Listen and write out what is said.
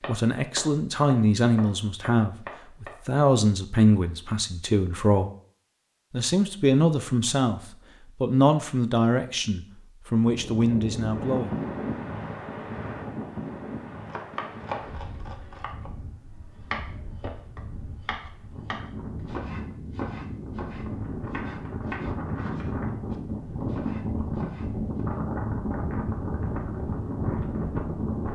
What an excellent time these animals must have, with thousands of penguins passing to and fro. There seems to be another from south, but none from the direction from which the wind is now blowing.